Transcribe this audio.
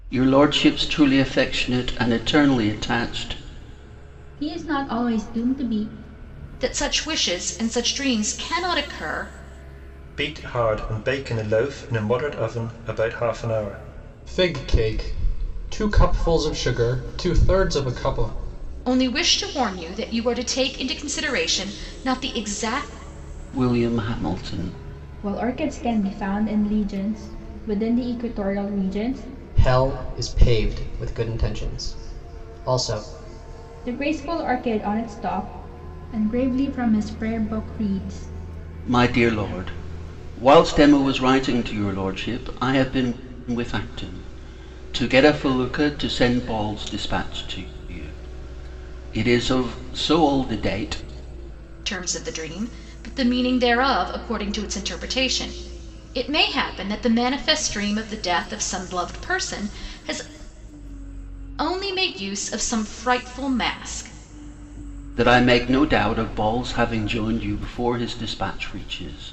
Your lordship's truly affectionate and eternally attached. He is not always doomed to be. That such wishes and such dreams cannot occur. Beat hard and bake in a loaf in a moderate oven about half an hour. Fig cake. 2 cupfuls of sugar, 2/3 of a cup of... Only wish to warn you that you are to take into consideration not the exact... William Hamilton. While orchids can be found in legions within the equatorial regions, hell is paved with good intentions. Also, the graceful orchid on its top, and gravely from his prayer book reads, My dear Lord, whilst Emma was writing to your lordship, I have been with Acton, to get a felucca to send Paul's dispatch to you. It is of so old a date, terms of the dream, but the meaning thereof according to its interpretation. It may happen that the manifest dream of the death of some beloved person has only made use of some frightful mask. That I make no doubt of Paul's having joined you before his dispatch reaches.